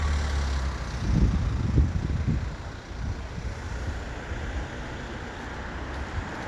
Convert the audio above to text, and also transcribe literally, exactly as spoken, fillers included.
(no speech)